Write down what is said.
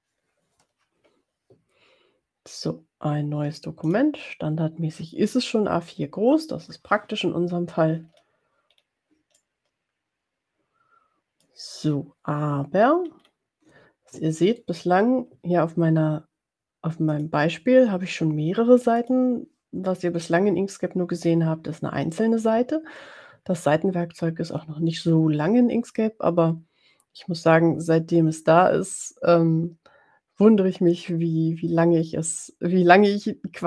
So, ein neues Dokument. Standardmäßig ist es schon A4 groß. Das ist praktisch in unserem Fall. So, aber, was ihr seht, bislang hier auf meinem Beispiel habe ich schon mehrere Seiten. Was ihr bislang in Inkscape nur gesehen habt, ist eine einzelne Seite. Das Seitenwerkzeug ist auch noch nicht so lange in Inkscape, aber ich muss sagen, seitdem es da ist, wundere ich mich, wie lange ich